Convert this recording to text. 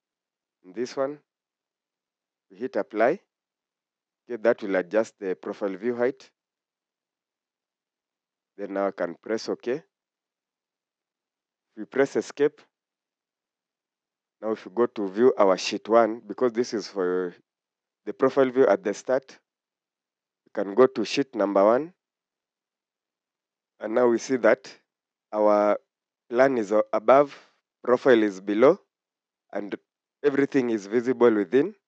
this one, we hit apply. Okay, that will adjust the profile view height. Then now I can press OK. If we press escape, now if we go to view our sheet 1, because this is for the profile view at the start, we can go to sheet number 1. And now we see that our plan is above, profile is below, and everything is visible within.